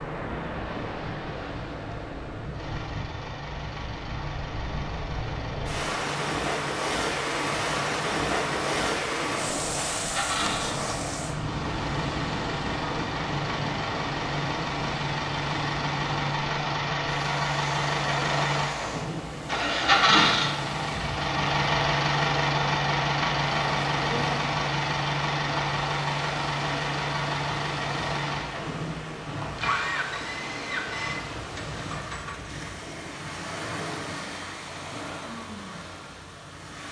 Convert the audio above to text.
(no speech)